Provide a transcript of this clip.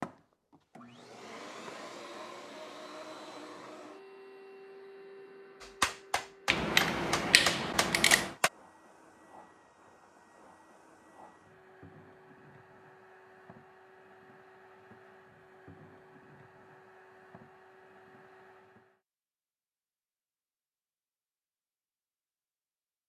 (no speech)